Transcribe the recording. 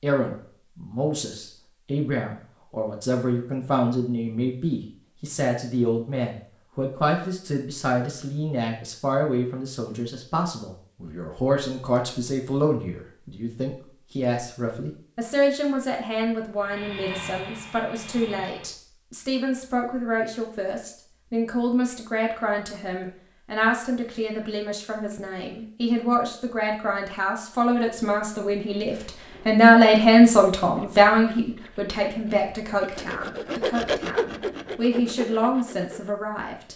Aaron, Moses, Abraham, or whatever your confounded name may be," he said to the old man, who had quietly stood beside his lean nag as far away from the soldiers as possible. "Will your horse and cart be safe alone here, do you think?" he asked roughly. A surgeon was at hand with wine and medicines, but it was too late. Stephen spoke with Rachel first, then called Mr. Gradgrind to him and asked him to clear the blemish from his name. He had watched the Gradgrind house, followed its master when he left, and now laid hands on Tom, vowing he would take him back to Coketown, where he should long since have arrived.